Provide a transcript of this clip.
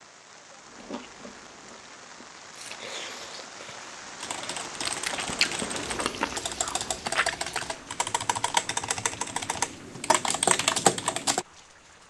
(no speech)